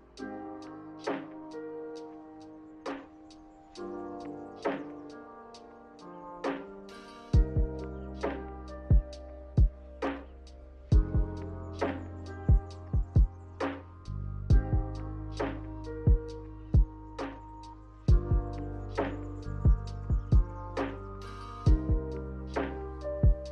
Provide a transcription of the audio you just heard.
(no speech)